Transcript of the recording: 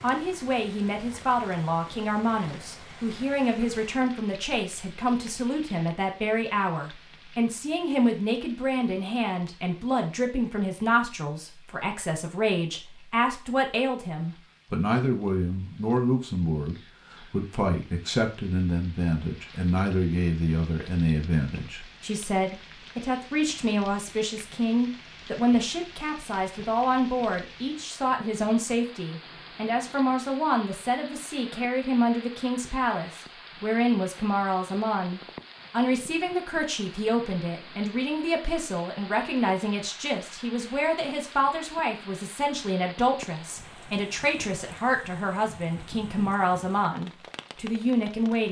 On his way he met his father-in-law, King Armanus, who, hearing of his return from the chase, had come to salute him at that very hour. And seeing him with naked brand in hand, and blood dripping from his nostrils, for excess of rage, asked what ailed him. But neither William nor Luxembourg would fight except at an advantage, and neither gave the other any advantage. She said, "It hath reached me, O auspicious king, that when the ship capsized with all on board, each sought his own safety. And as for Marzawan, the set of the sea carried him under the king's palace, wherein was Kamar al-Zaman. On receiving the kerchief he opened it, and reading the epistle and recognizing its gist, he was aware that his father's wife was essentially an adulteress, and a traitress at heart to her husband, King Kamar al-Zaman. To the eunuch in waiting